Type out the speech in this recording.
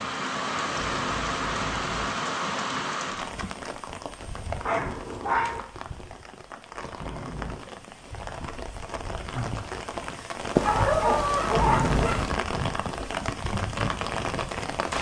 (no speech)